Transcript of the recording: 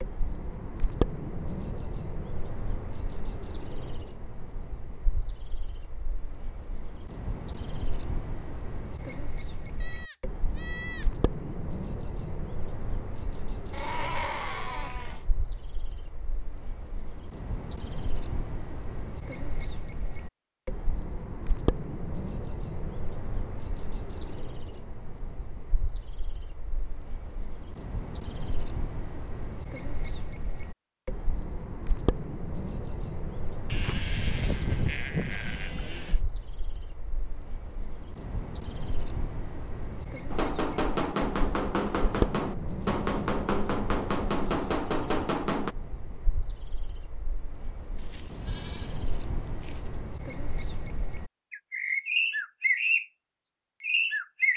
(no speech)